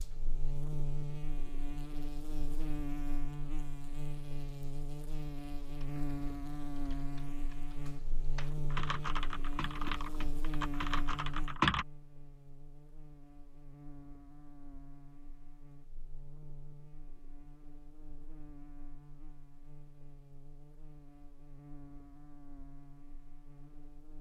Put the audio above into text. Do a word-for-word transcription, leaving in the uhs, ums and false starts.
(no speech)